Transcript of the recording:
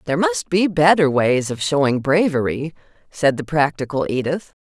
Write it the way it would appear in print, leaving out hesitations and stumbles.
"There must be better ways of showing bravery," said the practical Edith.